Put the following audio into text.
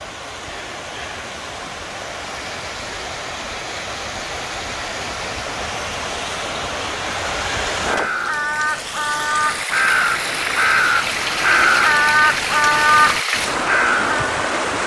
(no speech)